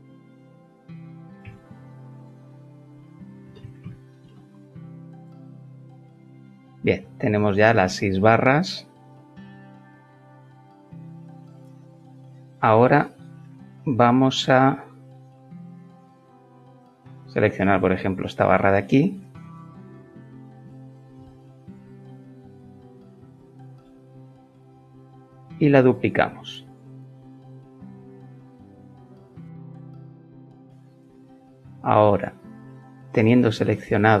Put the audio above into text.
Bien, tenemos ya las 6 barras. Ahora vamos a seleccionar, por ejemplo, esta barra de aquí. Y la duplicamos. Ahora, teniendo seleccionado